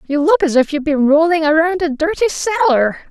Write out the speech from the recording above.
You look as if you've been rolling around a dirty cellar.